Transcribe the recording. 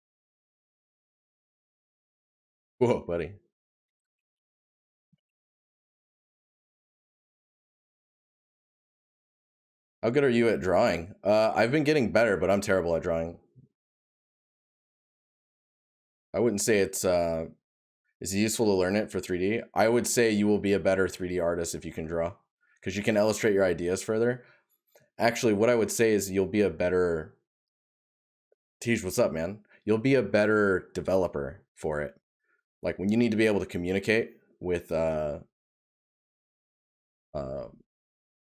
Whoa, buddy. How good are you at drawing? I've been getting better, but I'm terrible at drawing. I wouldn't say it's is it useful to learn it for 3D? I would say you will be a better 3D artist if you can draw, because you can illustrate your ideas further. Actually, what I would say is you'll be a better... Tej, what's up, man? You'll be a better developer for it. Like when you need to be able to communicate with